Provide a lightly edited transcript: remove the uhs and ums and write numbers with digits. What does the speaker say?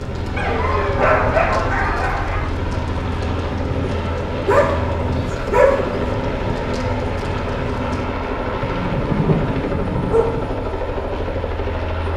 (no speech)